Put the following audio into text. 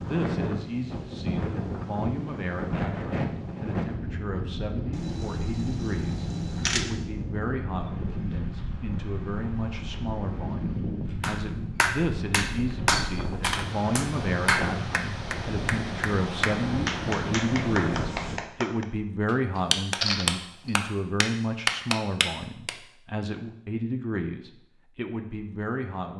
This is easy to see that the volume of air at a temperature of 70 or 80 degrees, it would be very hot when condensed into a very much smaller volume. It is easy to see that the volume of air at a temperature of 70 or 80 degrees, it would be very hot when condensed into a very much smaller volume. As at 80 degrees, it would be very hot